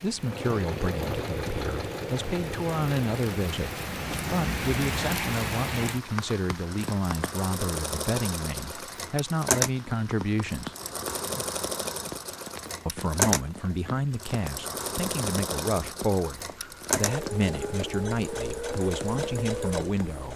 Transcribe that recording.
This mercurial brigand, it would appear, has paid Turan another visit, but, with the exception of what may be considered the legalized robbery of the betting ring, has not levied contributions. For a moment, from behind the cask, thinking to make a rush forward. That minute, Mr. Knightley, who was watching him from a window,